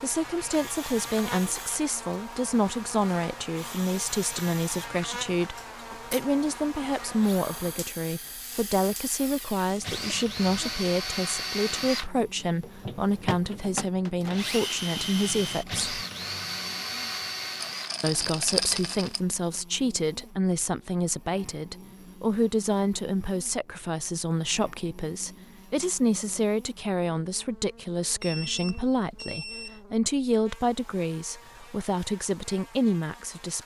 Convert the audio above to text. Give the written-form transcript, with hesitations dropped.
The circumstance of his being unsuccessful does not exonerate you from these testimonies of gratitude. It renders them perhaps more obligatory, for delicacy requires that you should not appear tacitly to reproach him on account of his having been unfortunate in his efforts. Those gossips who think themselves cheated unless something is abated, or who design to impose sacrifices on the shopkeepers, it is necessary to carry on this ridiculous skirmishing politely, and to yield by degrees, without exhibiting any marks of displeasure.